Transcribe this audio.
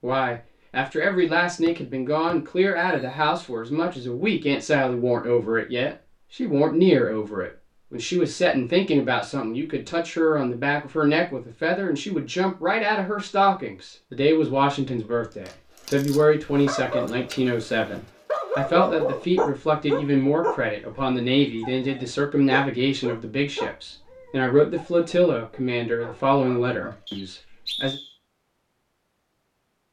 Why, after every last Nick had been gone clear out of the house for as much as a week, Aunt Sally warn't over it yet. She warn't near over it. When she was settin' thinking about something, you could touch her on the back of her neck with a feather and she would jump right out of her stockings. The day was Washington's birthday, February 22nd, 1907. I felt that the feat reflected even more credit upon the Navy than did the circumnavigation of the big ships, and I wrote the flotilla commander the following letter.